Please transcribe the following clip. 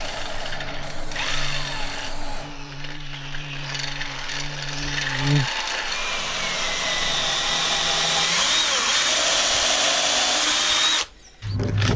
(no speech)